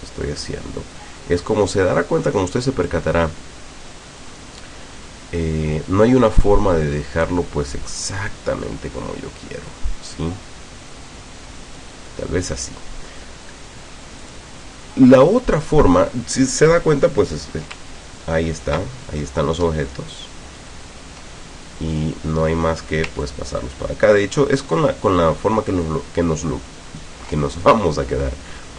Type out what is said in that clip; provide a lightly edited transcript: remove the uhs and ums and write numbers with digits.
estoy haciendo es, como se dará cuenta, como usted se percatará, no hay una forma de dejarlo pues exactamente como yo quiero, ¿sí? Tal vez así. La otra forma, si se da cuenta, pues ahí están los objetos y no hay más que pues pasarlos para acá. De hecho, es con la forma que nos vamos a quedar,